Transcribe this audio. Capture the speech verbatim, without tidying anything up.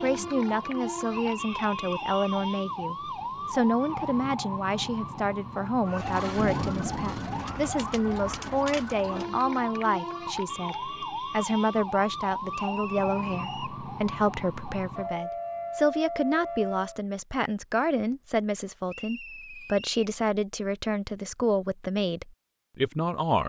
Grace knew nothing of Sylvia's encounter with Eleanor Mayhew, so no one could imagine why she had started for home without a word to Miss Peck. "This has been the most horrid day in all my life," she said, as her mother brushed out the tangled yellow hair and helped her prepare for bed. "Sylvia could not be lost in Miss Patten's garden," said Missus Fulton, but she decided to return to the school with the maid. "If not our,